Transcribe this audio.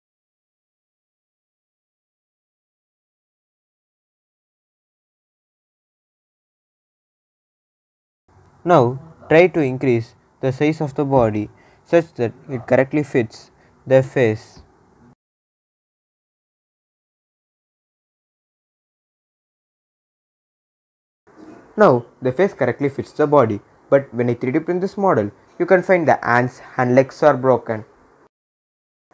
Now try to increase the size of the body such that it correctly fits the face. Now the face correctly fits the body, but when I 3D print this model, you can find the hands and legs are broken.